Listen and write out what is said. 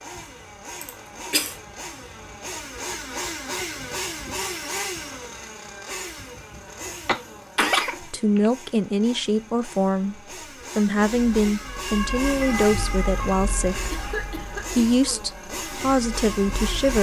To milk in any shape or form, from having been continually dosed with it while sick. He used positively to shiver